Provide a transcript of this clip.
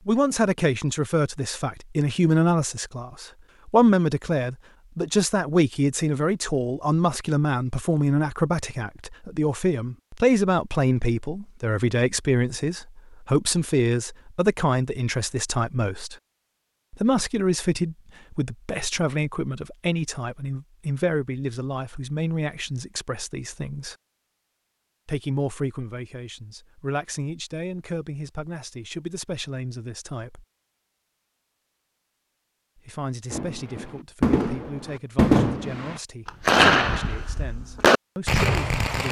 We once had occasion to refer to this fact in a human analysis class. One member declared that just that week he had seen a very tall, unmuscular man performing an acrobatic act at the Orpheum. Plays about plain people, their everyday experiences, hopes and fears are the kind that interest this type most. The muscular is fitted with the best travelling equipment of any type and invariably lives a life whose main reactions express these things. Taking more frequent vacations, relaxing each day and curbing his pugnacity should be the special aims of this type. He finds it especially difficult to forgive people who take advantage of the generosity that actually extends. Most people